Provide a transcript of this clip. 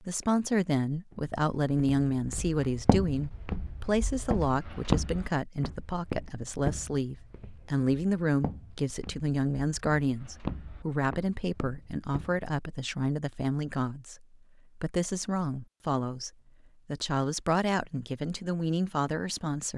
The sponsor then, without letting the young man see what he's doing, places the lock, which has been cut, into the pocket of his left sleeve, and leaving the room, gives it to the young man's guardians, who wrap it in paper and offer it up at the shrine of the family gods. But this is wrong. Follows. The child is brought out and given to the weaning father or sponsor.